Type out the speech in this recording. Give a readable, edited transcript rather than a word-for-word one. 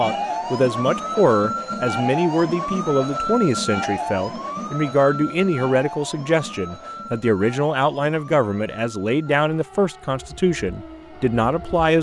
with as much horror as many worthy people of the 20th century felt in regard to any heretical suggestion that the original outline of government as laid down in the first Constitution did not apply as